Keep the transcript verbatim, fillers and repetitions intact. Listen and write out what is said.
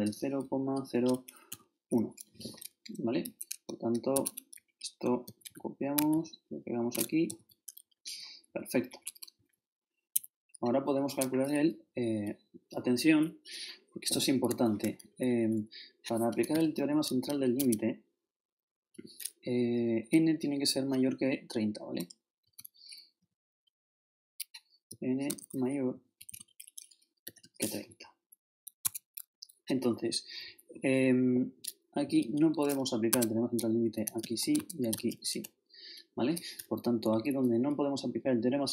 del cero coma cero uno, ¿vale? Por tanto, esto copiamos, lo pegamos aquí. Perfecto. Ahora podemos calcular el, eh, atención, porque esto es importante. Eh, para aplicar el teorema central del límite, eh, n tiene que ser mayor que treinta, ¿vale? N mayor que treinta. Entonces, eh, aquí no podemos aplicar el teorema central del límite, aquí sí y aquí sí, ¿vale? Por tanto, aquí donde no podemos aplicar el teorema